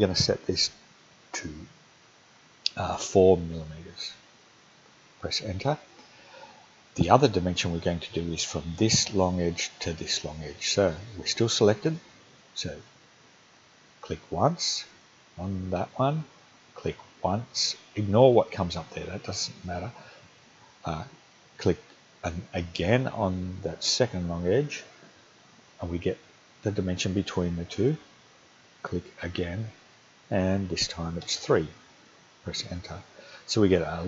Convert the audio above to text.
I'm going to set this to 4 millimeters. Press enter. The other dimension we're going to do is from this long edge to this long edge. So we're still selected. So click once on that one. Click once. Ignore what comes up there. That doesn't matter. Click again on that second long edge, and we get the dimension between the two. Click again, and this time it's 3. Press enter. So we get a